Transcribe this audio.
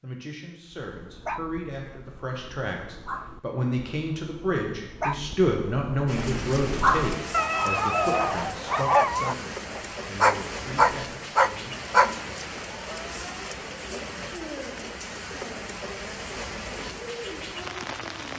The magician's servants hurried after the fresh tracks, but when they came to the bridge, they stood not knowing which road to take, as the footprints stopped suddenly, and there were 3 paths for them.